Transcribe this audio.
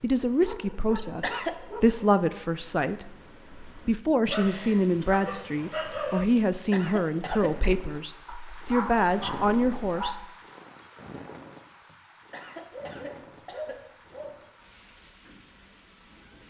It is a risky process, this love at first sight. Before she has seen him in Bradstreet, or he has seen her in curl papers, with your badge on your horse,